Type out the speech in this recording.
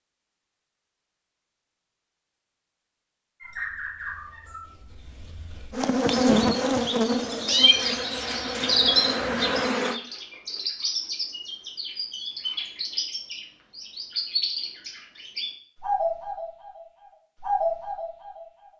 (no speech)